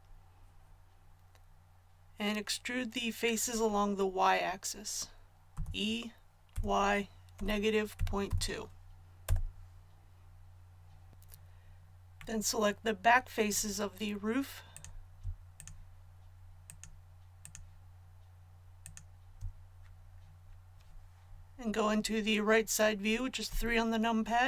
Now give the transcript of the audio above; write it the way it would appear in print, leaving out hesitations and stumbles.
And extrude the faces along the y-axis. E, Y, -0.2. Then select the back faces of the roof. And go into the right side view, which is 3 on the numpad.